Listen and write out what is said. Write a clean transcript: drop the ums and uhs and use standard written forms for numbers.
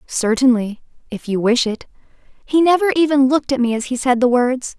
"Certainly, if you wish it." He never even looked at me as he said the words.